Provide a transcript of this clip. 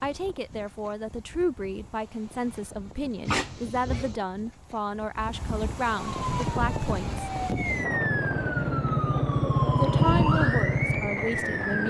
I take it, therefore, that the true breed, by consensus of opinion, is that of the dun, fawn, or ash-colored ground, with black points. The time no words are wasted when